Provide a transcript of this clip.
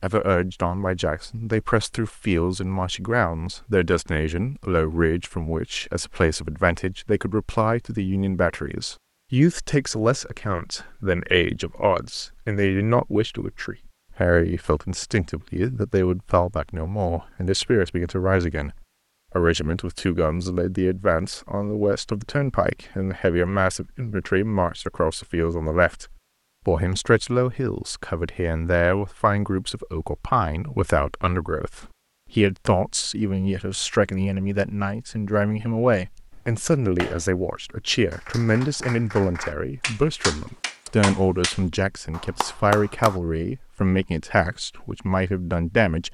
Ever urged on by Jackson, they pressed through fields and marshy grounds, their destination a low ridge from which, as a place of advantage, they could reply to the Union batteries. Youth takes less account than age of odds, and they did not wish to retreat. Harry felt instinctively that they would fall back no more, and his spirits began to rise again. A regiment with 2 guns led the advance on the west of the turnpike, and a heavier mass of infantry marched across the fields on the left. Before him stretched low hills, covered here and there with fine groups of oak or pine, without undergrowth. He had thoughts even yet of striking the enemy that night and driving him away. And suddenly, as they watched, a cheer, tremendous and involuntary, burst from them. Stern orders from Jackson kept his fiery cavalry from making attacks which might have done damage,